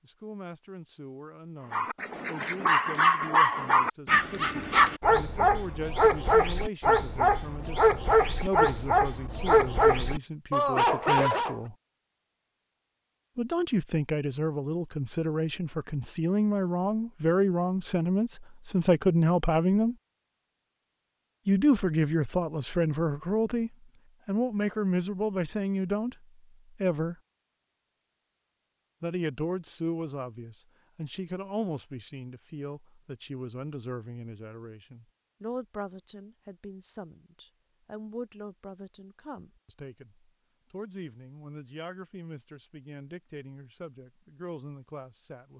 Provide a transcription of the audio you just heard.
The schoolmaster and Sue were unknown, so Drew was getting to be recognized as a citizen, and the people were judged to be some relation to her from a distance. Nobody's supposing Sue was a recent pupil at the training school. Well, don't you think I deserve a little consideration for concealing my wrong, very wrong sentiments, since I couldn't help having them? You do forgive your thoughtless friend for her cruelty, and won't make her miserable by saying you don't? Ever. That he adored Sue was obvious, and she could almost be seen to feel that she was undeserving in his adoration. Lord Brotherton had been summoned, and would Lord Brotherton come? Was taken. Towards evening, when the geography mistress began dictating her subject, the girls in the class sat with